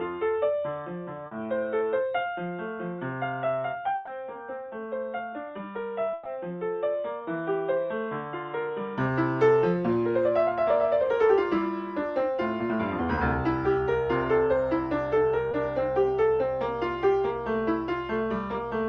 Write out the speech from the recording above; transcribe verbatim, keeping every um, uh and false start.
(no speech)